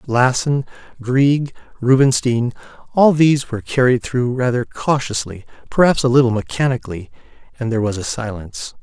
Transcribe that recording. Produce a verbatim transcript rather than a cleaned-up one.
Lassen, Grieg, Rubinstein, all these were carried through rather cautiously, perhaps a little mechanically, and there was a silence.